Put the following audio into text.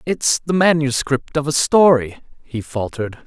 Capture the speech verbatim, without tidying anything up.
"It's the manuscript of a story," he faltered.